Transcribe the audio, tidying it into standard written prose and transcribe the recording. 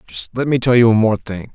Just let me tell you one more thing.